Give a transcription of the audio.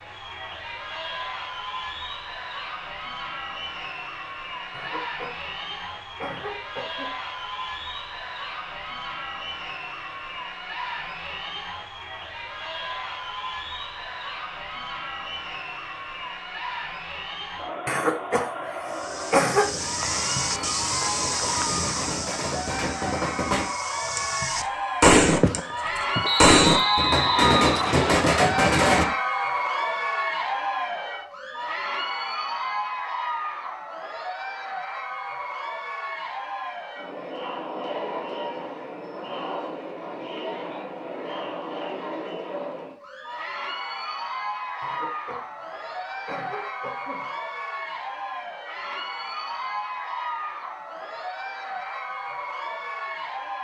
(no speech)